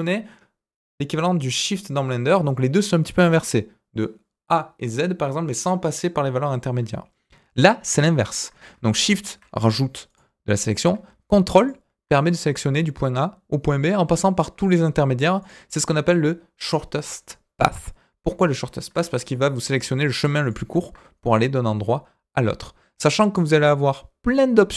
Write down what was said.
donner l'équivalent du shift dans Blender. Donc les deux sont un petit peu inversés. De A et Z par exemple, mais sans passer par les valeurs intermédiaires. Là, c'est l'inverse. Donc shift rajoute de la sélection. Control permet de sélectionner du point A au point B en passant par tous les intermédiaires. C'est ce qu'on appelle le shortest path. Pourquoi le shortest path? Parce qu'il va vous sélectionner le chemin le plus court pour aller d'un endroit à l'autre. Sachant que vous allez avoir plein d'options